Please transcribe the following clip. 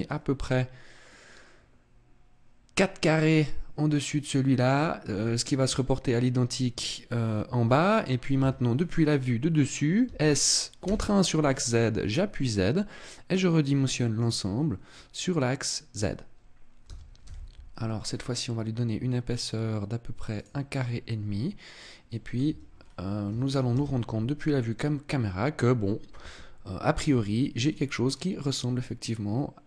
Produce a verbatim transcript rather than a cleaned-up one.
à peu près quatre carrés en dessus de celui-là, euh, ce qui va se reporter à l'identique euh, en bas. Et puis maintenant, depuis la vue de dessus, S contraint sur l'axe Z, j'appuie Z et je redimensionne l'ensemble sur l'axe Z. Alors cette fois-ci, on va lui donner une épaisseur d'à peu près un carré et demi. Et puis, euh, nous allons nous rendre compte depuis la vue cam caméra que, bon, euh, a priori, j'ai quelque chose qui ressemble effectivement